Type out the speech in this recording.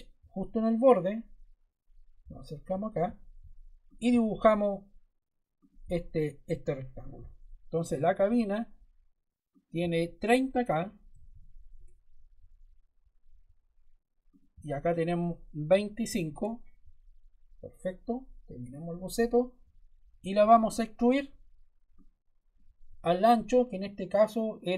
justo en el borde, nos acercamos acá y dibujamos este rectángulo. Entonces la cabina tiene 30 acá y acá tenemos 25. Perfecto, terminamos el boceto y la vamos a extruir al ancho, que en este caso era